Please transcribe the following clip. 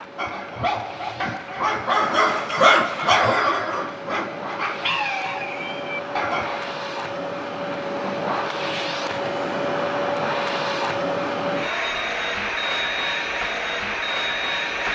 (no speech)